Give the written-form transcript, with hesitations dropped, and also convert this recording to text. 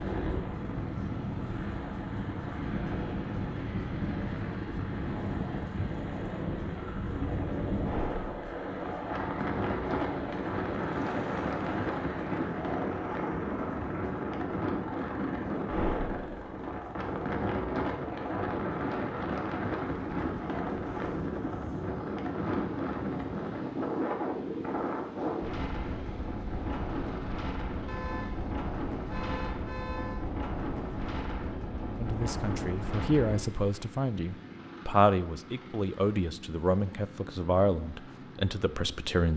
This country, for here I suppose to find you. The party was equally odious to the Roman Catholics of Ireland and to the Presbyterians